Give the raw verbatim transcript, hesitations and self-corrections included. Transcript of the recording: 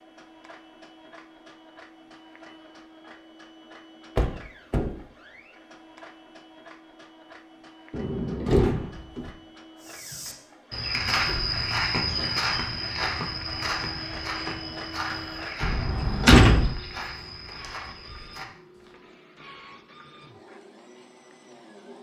(no speech)